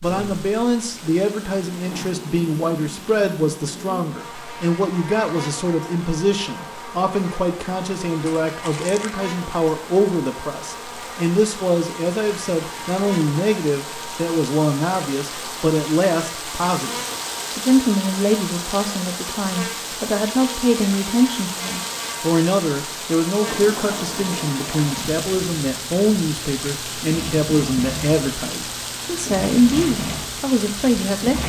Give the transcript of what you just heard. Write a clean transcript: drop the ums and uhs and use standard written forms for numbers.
But on the balance, the advertising interest being wider spread was the stronger, and what you got was a sort of imposition, often quite conscious and direct, of advertising power over the press. And this was, as I have said, not only negative, that was long obvious, but at last positive. The gentleman and lady were passing at the time, but I had not paid any attention to them. For another, there was no clear-cut distinction between the capitalism that owned newspapers and the capitalism that advertised. Yes, sir, indeed. I was afraid you had left